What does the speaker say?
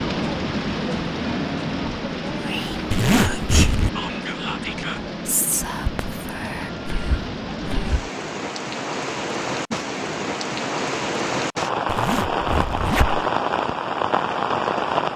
(no speech)